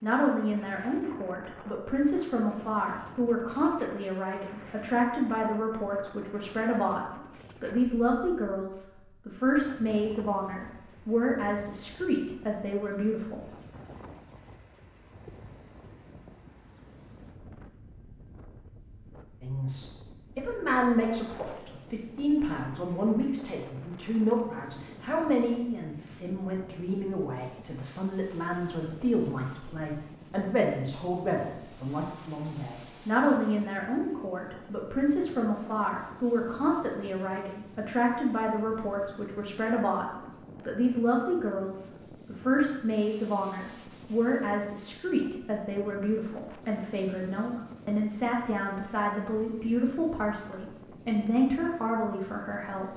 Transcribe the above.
not only in their own court, but princes from afar, who were constantly arriving, attracted by the reports which were spread abroad. But these lovely girls, the first maids of honor, were as discreet as they were beautiful. If a man makes a profit of £15 on 1 week's taken from 2 milk bags, how many—" And Sim went dreaming away to the sunlit lands where the field mice play, and wrens hold revel the lifelong day. Not only in their own court, but princes from afar, who were constantly arriving, attracted by the reports which were spread abroad. But these lovely girls, the first maids of honor, were as discreet as they were beautiful, and favored no one, and then sat down beside the beautiful Parsley, and thanked her heartily for her help.